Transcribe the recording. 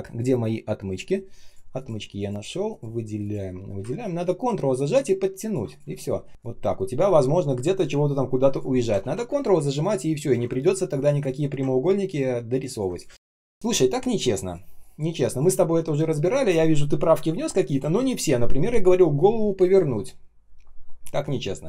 Где мои отмычки? Отмычки я нашел. Выделяем. Надо Ctrl зажать и подтянуть. И все. Вот так. У тебя, возможно, где-то чего-то там куда-то уезжать. Надо Ctrl зажимать и все. И не придется тогда никакие прямоугольники дорисовывать. Слушай, так нечестно. Нечестно. Мы с тобой это уже разбирали. Я вижу, ты правки внес какие-то, но не все. Например, я говорил голову повернуть. Так нечестно.